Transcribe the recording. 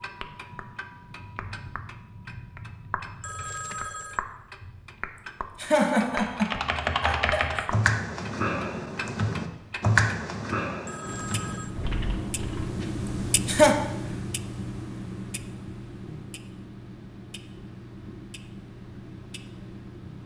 (no speech)